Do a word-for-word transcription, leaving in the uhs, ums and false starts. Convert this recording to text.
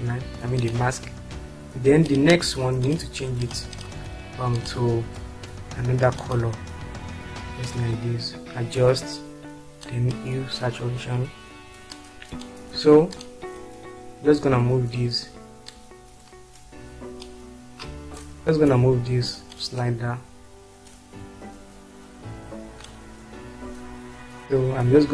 nine, I mean the mask. Then the next one, you need to change it um to another color, just like this. Adjust, then use saturation. So just gonna move this just gonna move this slider. So I'm just